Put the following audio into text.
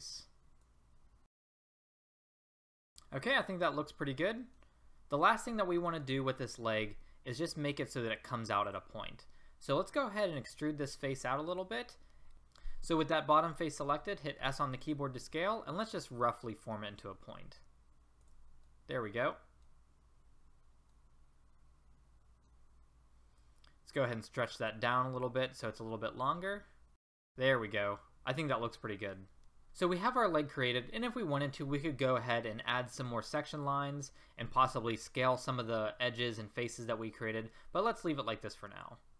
Okay, I think that looks pretty good. The last thing that we want to do with this leg is just make it so that it comes out at a point. So let's go ahead and extrude this face out a little bit. So with that bottom face selected, hit S on the keyboard to scale, and let's just roughly form it into a point. There we go. Let's go ahead and stretch that down a little bit so it's a little bit longer. There we go. I think that looks pretty good. So we have our leg created, and if we wanted to, we could go ahead and add some more section lines and possibly scale some of the edges and faces that we created, but let's leave it like this for now.